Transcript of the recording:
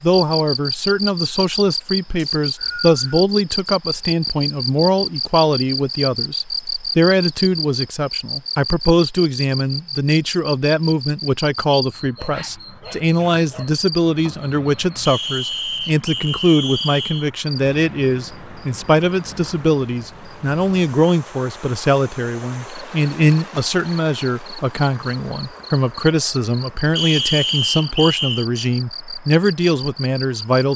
Though, however, certain of the socialist free papers thus boldly took up a standpoint of moral equality with the others. Their attitude was exceptional. I propose to examine the nature of that movement which I call the free press, to analyze the disabilities under which it suffers, and to conclude with my conviction that it is, in spite of its disabilities, not only a growing force but a salutary one, and in a certain measure a conquering one. From a criticism apparently attacking some portion of the regime never deals with matters vital